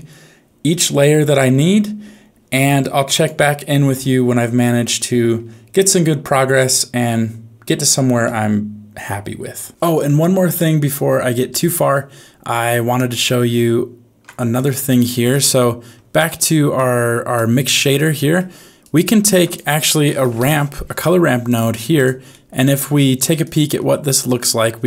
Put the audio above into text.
each layer that I need, and I'll check back in with you when I've managed to get some good progress and get to somewhere I'm happy with. Oh, and one more thing before I get too far, I wanted to show you another thing here. So back to our mix shader here, we can take actually a color ramp node here, and if we take a peek at what this looks like,